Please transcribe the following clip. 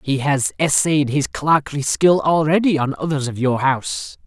He has essayed his clerkly skill already on others of your house.